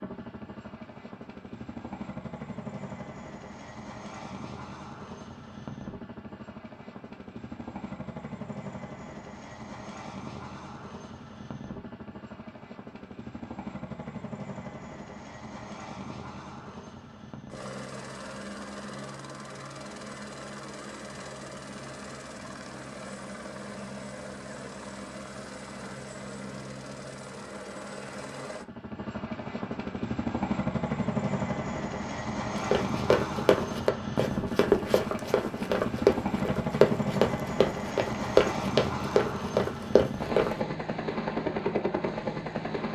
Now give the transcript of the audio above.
(no speech)